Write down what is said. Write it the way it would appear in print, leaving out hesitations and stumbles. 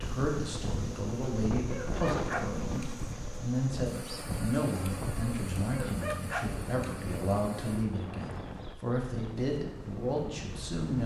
heard the story, the little lady puzzled for a moment, and then said, "No one who enters my kingdom should ever be allowed to leave it again. For if they did, the world should soon know